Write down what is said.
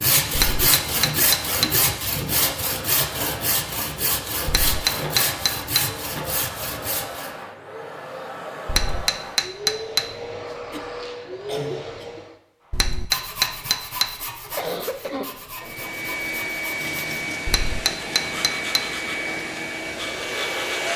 (no speech)